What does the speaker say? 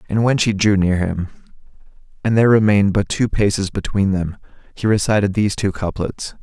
And when she drew near him, and there remained but 2 paces between them, he recited these 2 couplets.